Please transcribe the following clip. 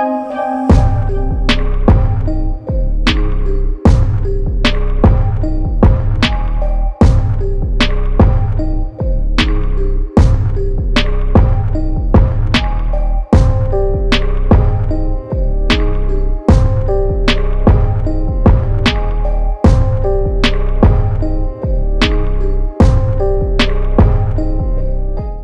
(no speech)